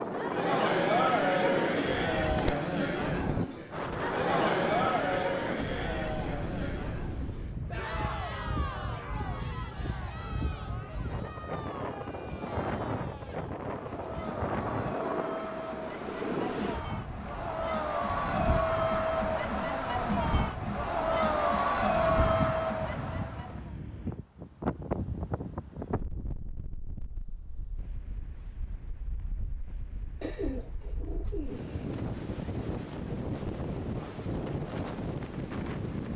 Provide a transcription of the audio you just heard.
(no speech)